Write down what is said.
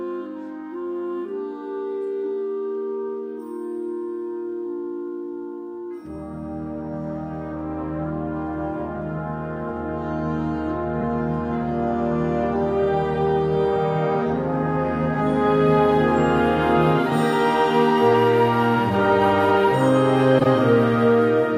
(no speech)